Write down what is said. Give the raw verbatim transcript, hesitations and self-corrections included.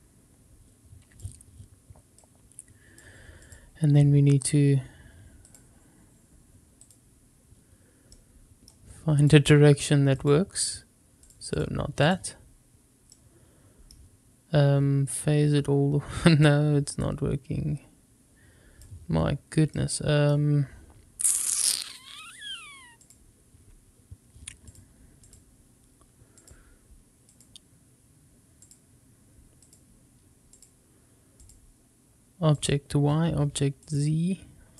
And then we need to find a direction that works. So not that. Um, phase it all. No, it's not working. My goodness. Um, object Y, object Z.